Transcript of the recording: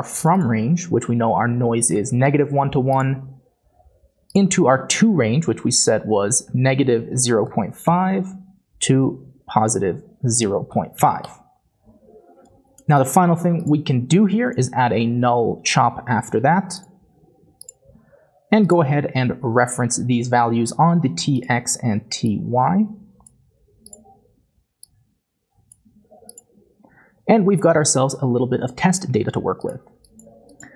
from range, which we know our noise is -1 to 1, into our to range, which we said was -0.5 to +0.5. Now the final thing we can do here is add a null chop after that, and go ahead and reference these values on the tx and ty. And we've got ourselves a little bit of test data to work with.